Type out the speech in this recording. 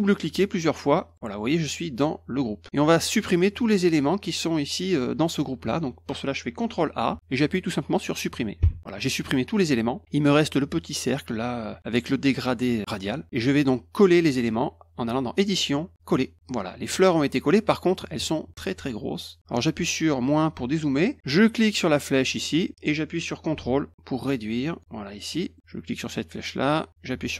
double-cliquer plusieurs fois. Voilà, vous voyez, je suis dans le groupe. Et on va supprimer tous les éléments qui sont ici dans ce groupe-là. Donc pour cela, je fais CTRL-A et j'appuie tout simplement sur supprimer. Voilà, j'ai supprimé tous les éléments. Il me reste le petit cercle là avec le dégradé radial. Et je vais donc coller les éléments en allant dans édition, coller. Voilà, les fleurs ont été collées, par contre elles sont très très grosses. Alors j'appuie sur moins pour dézoomer, je clique sur la flèche ici, et j'appuie sur CTRL pour réduire, voilà ici, je clique sur cette flèche là, j'appuie sur